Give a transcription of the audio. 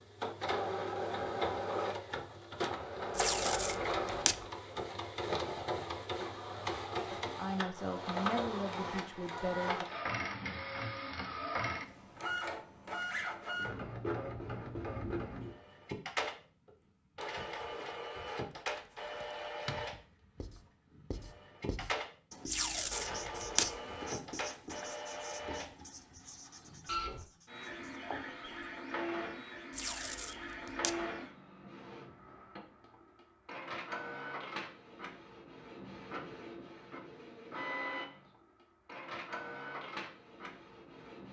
I myself never loved the Beechwood better.